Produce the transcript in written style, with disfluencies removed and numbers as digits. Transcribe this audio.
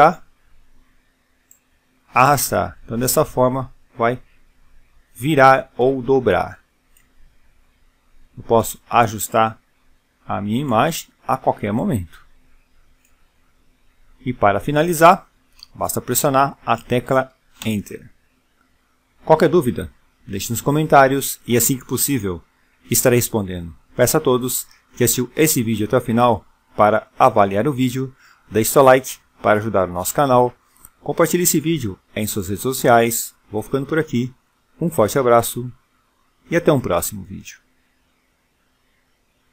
arrastar. Então dessa forma vai virar ou dobrar. Eu posso ajustar a minha imagem a qualquer momento. E para finalizar, basta pressionar a tecla Enter. Qualquer dúvida, deixe nos comentários e assim que possível estarei respondendo. Peço a todos que assistiu esse vídeo até o final para avaliar o vídeo, deixe seu like para ajudar o nosso canal, compartilhe esse vídeo em suas redes sociais. Vou ficando por aqui, um forte abraço e até um próximo vídeo.